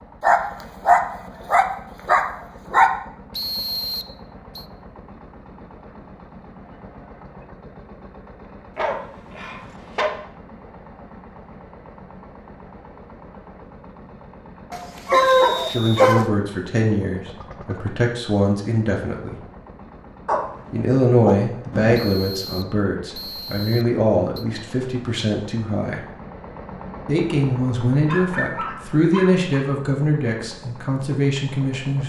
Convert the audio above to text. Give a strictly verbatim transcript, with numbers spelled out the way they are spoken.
Killing shorebirds for ten years and protect swans indefinitely. In Illinois, the bag limits on birds are nearly all at least fifty percent too high. Eight game laws went into effect through the initiative of Governor Dix and Conservation Commissioners